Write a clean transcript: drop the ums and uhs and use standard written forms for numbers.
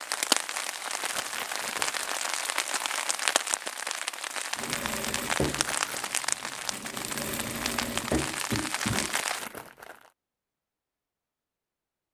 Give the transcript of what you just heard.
(no speech)